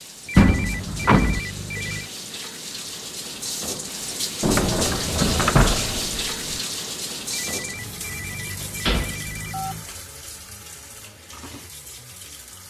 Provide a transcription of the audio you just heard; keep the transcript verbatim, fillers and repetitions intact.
(no speech)